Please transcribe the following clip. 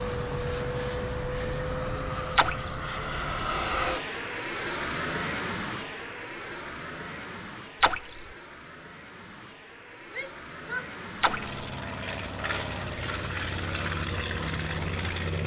(no speech)